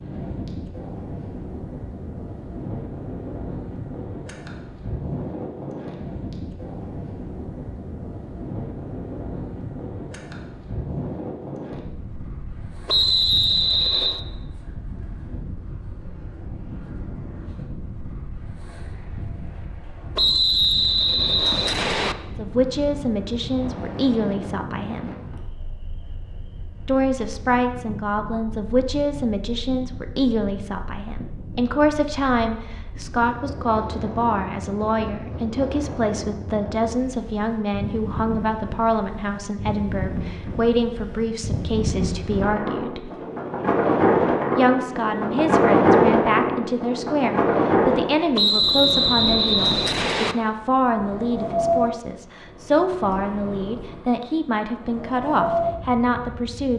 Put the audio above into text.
Witches and magicians were eagerly sought by him. Stories of sprites and goblins, of witches and magicians were eagerly sought by him. In course of time, Scott was called to the bar as a lawyer and took his place with the dozens of young men who hung about the Parliament House in Edinburgh, waiting for briefs of cases to be argued. Young Scott and his friends ran back into their square, but the enemy were close upon their heels, was now far in the lead of his forces, so far in the lead that he might have been cut off had not the pursued